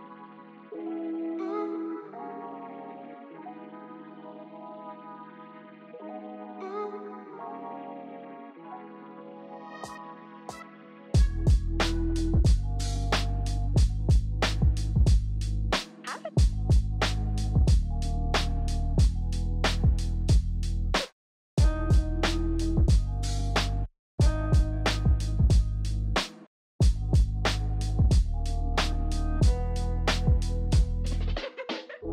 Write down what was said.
(no speech)